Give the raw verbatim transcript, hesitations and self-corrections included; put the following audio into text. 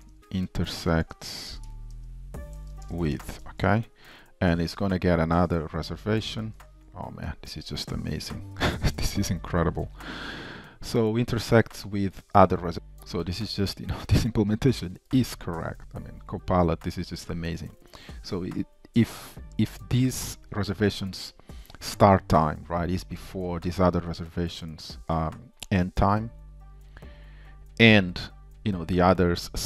intersects with, okay, and it's gonna get another reservation. Oh man, this is just amazing. This is incredible. So intersects with other reservations. So this is just, you know, this implementation is correct. I mean, Copilot, this is just amazing. So it, if if these reservations start time, right, is before these other reservations um, end time, and you know the others